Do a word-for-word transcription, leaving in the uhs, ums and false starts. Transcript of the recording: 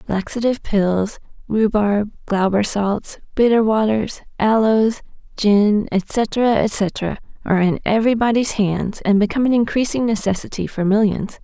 laxative pills, rhubarb, Glauber salts, bitter waters, aloes, gin, et cetera, et cetera, are in everybody's hands and become an increasing necessity for millions.